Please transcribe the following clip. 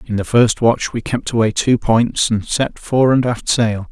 In the first watch we kept away 2 points and set fore and aft sail.